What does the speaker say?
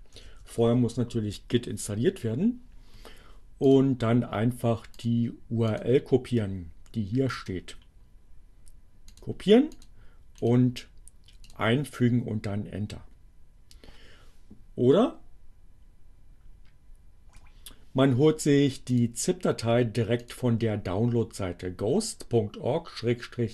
Vorher muss natürlich Git installiert werden und dann einfach die URL kopieren, die hier steht. Kopieren und einfügen und dann Enter. Oder man holt sich die ZIP-Datei direkt von der Download-Seite ghost.org/